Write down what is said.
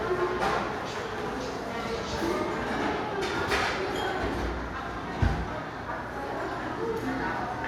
(no speech)